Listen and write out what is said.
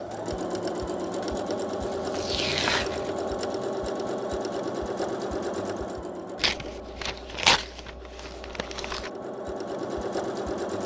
(no speech)